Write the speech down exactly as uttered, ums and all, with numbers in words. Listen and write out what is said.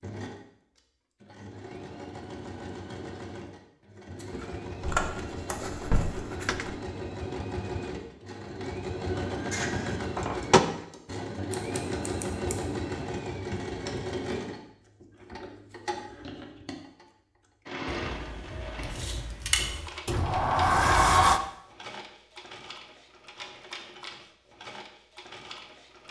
(no speech)